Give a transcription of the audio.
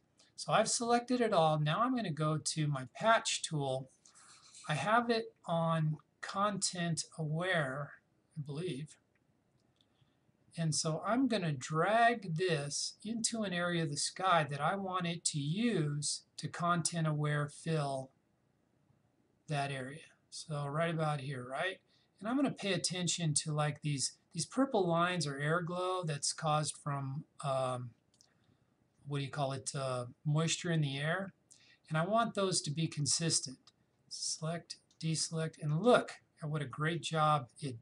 So I've selected it all. Now I'm going to go to my patch tool. I have it on content aware, I believe. And so I'm going to drag this into an area of the sky that I want it to use to content aware fill that area. So right about here, right? And I'm going to pay attention to like these purple lines are air glow that's caused from what do you call it, moisture in the air. And I want those to be consistent. Select, deselect, and look at what a great job it